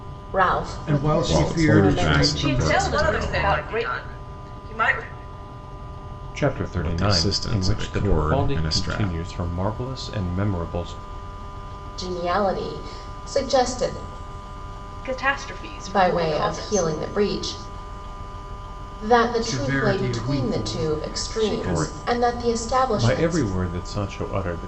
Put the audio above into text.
Ralph. And while she feared she tells one other thing about a great you might. Chapter 39, in which the Trifaldi continues her marvelous and memorable geniality suggested catastrophes by way of healing the breach, that the truth lay between the two extremes, and that the establishment. By every word that Sancho uttered, the